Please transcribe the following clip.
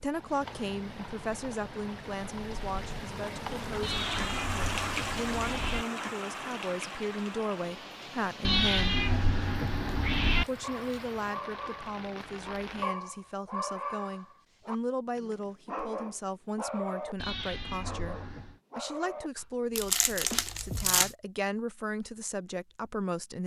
10 o'clock came, and Professor Zeppelin, glancing at his watch, was about to propose and return to home, when one of Colonel McCool's cowboys appeared in the doorway, hat in hand. Fortunately, the lad gripped the pommel with his right hand as he felt himself going, and little by little he pulled himself once more to an upright posture. "I should like to explore the old church," said Tad, again referring to the subject uppermost in